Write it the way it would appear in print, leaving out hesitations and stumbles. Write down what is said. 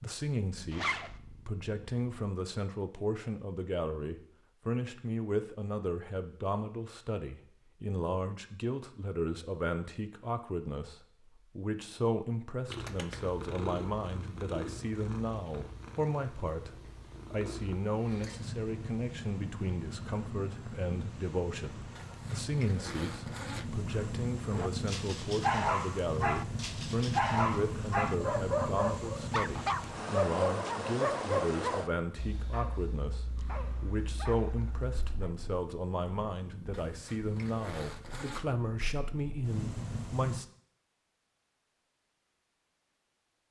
The singing seat, projecting from the central portion of the gallery, furnished me with another hebdomadal study in large gilt letters of antique awkwardness, which so impressed themselves on my mind that I see them now. For my part, I see no necessary connection between discomfort and devotion. The singing seat, projecting from the central portion of the gallery, furnished me with another hebdomadal study in large gilt letters of antique awkwardness, which so impressed themselves on my mind that I see them now. The clamor shut me in. My